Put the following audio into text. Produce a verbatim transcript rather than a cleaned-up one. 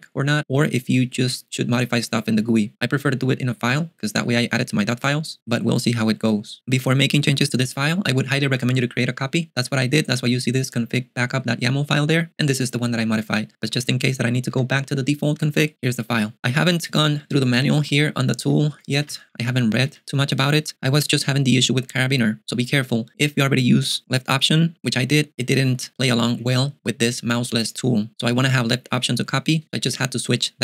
or not, or if you just should modify stuff in the G U I. I prefer to do it in a file because that way I add it to my .files, but we'll see how it goes. Before making changes to this file, I would highly recommend you to create a copy. That's what I did. That's why you see this config backup.yaml file there. And this is the one that I modified. But just in case that I need to go back to the default config, here's the file. I haven't gone through the manual here on the tool yet. I haven't read too much about it. I was just having the issue with Karabiner. So be careful. If you already use left option, which I did, it didn't play along well with this mouseless tool. So I want to have left option to copy. I just had to switch that.